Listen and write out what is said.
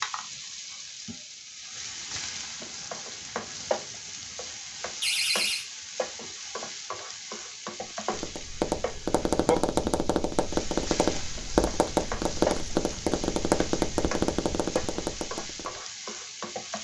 (no speech)